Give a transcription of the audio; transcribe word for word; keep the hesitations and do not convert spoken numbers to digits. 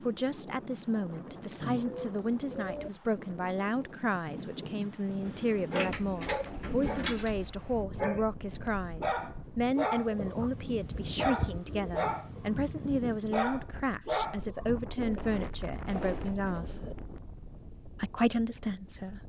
For just at this moment the silence of the winter's night was broken by loud cries which came from the interior of the Rat Mort. Voices were raised to hoarse and raucous cries. Men and women all appeared to be shrieking together, and presently there was a loud crash as of overturned furniture and broken glass. "I quite understand, sir,"